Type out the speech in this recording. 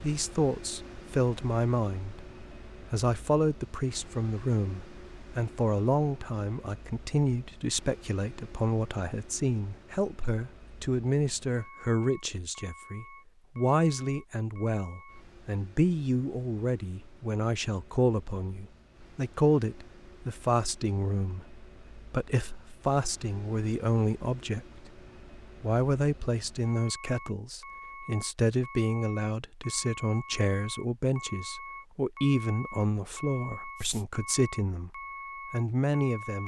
These thoughts filled my mind as I followed the priest from the room, and for a long time I continued to speculate upon what I had seen. Help her to administer her riches, Geoffrey, wisely and well, and be you all ready when I shall call upon you. They called it the fasting room, but if fasting were the only object, why were they placed in those kettles instead of being allowed to sit on chairs or benches, or even on the floor? A person could sit in them, and many of them